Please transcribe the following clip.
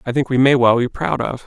I think we may well be proud of.